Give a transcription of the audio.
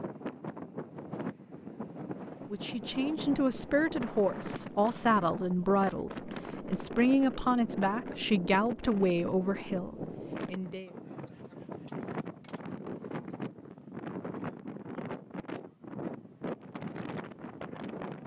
which she changed into a spirited horse, all saddled and bridled, and springing upon its back, she galloped away over hill and dale.